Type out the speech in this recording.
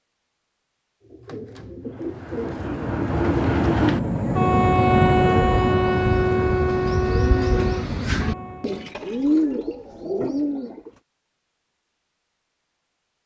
(no speech)